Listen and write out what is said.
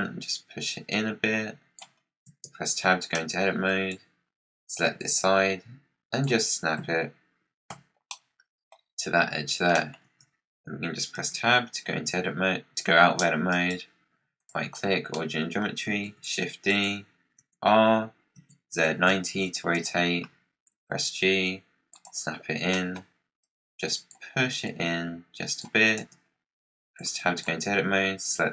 And just push it in a bit. Press tab to go into edit mode. Select this side and just snap it to that edge there. And we can just press tab to go into edit mode, to go out of edit mode. Right click, origin geometry, Shift D, R, Z90 to rotate, press G, snap it in, just push it in just a bit, press tab to go into edit mode, select